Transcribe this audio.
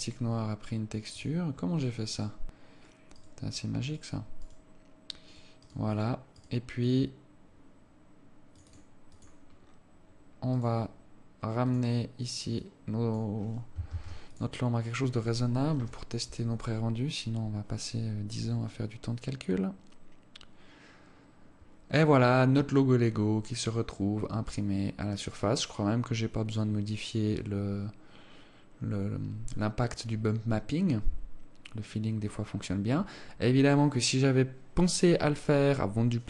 Tic noir a pris une texture. Comment j'ai fait ça? C'est assez magique ça. Voilà. Et puis on va ramener ici notre l'ombre à quelque chose de raisonnable pour tester nos pré-rendus. Sinon on va passer 10 ans à faire du temps de calcul. Et voilà notre logo Lego qui se retrouve imprimé à la surface. Je crois même que j'ai pas besoin de modifier l'impact du bump mapping. Le feeling des fois fonctionne bien. Et évidemment que si j'avais pensé à le faire avant de